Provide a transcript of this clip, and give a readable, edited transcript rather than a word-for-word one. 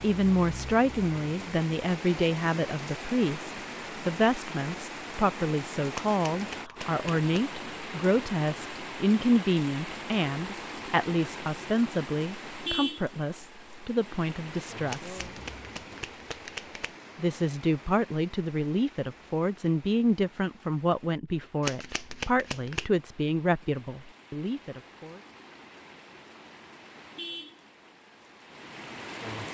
Even more strikingly than the everyday habit of the priest, the vestments, properly so called, are ornate, grotesque, inconvenient, and, at least ostensibly, comfortless to the point of distress. This is due partly to the relief it affords in being different from what went before it, partly to its being reputable.